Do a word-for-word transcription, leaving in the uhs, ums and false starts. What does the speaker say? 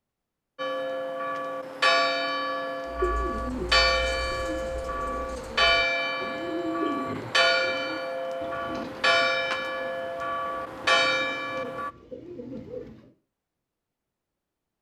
(no speech)